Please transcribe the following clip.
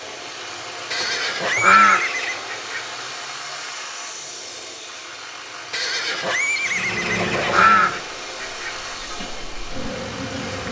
(no speech)